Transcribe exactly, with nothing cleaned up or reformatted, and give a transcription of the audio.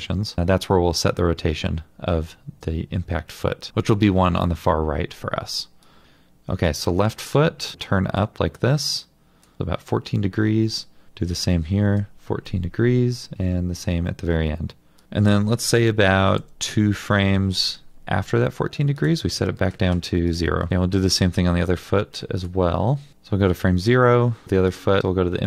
That's where we'll set the rotation of the impact foot, which will be one on the far right for us. Okay, so left foot, turn up like this, about fourteen degrees. Do the same here, fourteen degrees, and the same at the very end. And then let's say about two frames after that fourteen degrees, we set it back down to zero. And we'll do the same thing on the other foot as well. So we'll go to frame zero, the other foot, we'll go to the